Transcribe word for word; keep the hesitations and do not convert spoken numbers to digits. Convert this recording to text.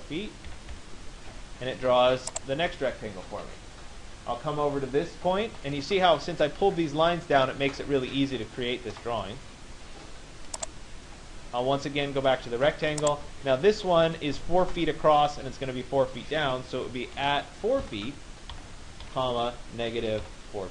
feet, and it draws the next rectangle for me. I'll come over to this point, and you see how since I pulled these lines down, it makes it really easy to create this drawing. I'll once again go back to the rectangle. Now this one is four feet across, and it's going to be four feet down, so it would be at four feet, comma, negative four